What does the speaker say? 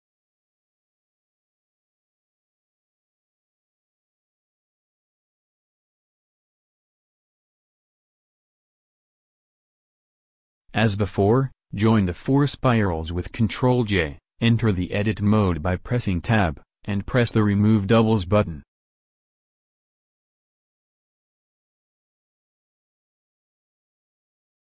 As before, join the 4 spirals with Ctrl-J, enter the edit mode by pressing Tab, and press the Remove Doubles button.